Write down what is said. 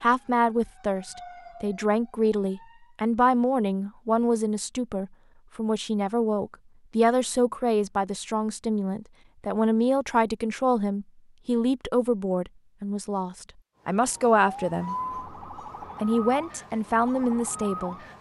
Half mad with thirst, they drank greedily, and by morning one was in a stupor from which he never woke, the other so crazed by the strong stimulant that when Emile tried to control him, he leaped overboard and was lost. "I must go after them." And he went and found them in the stable,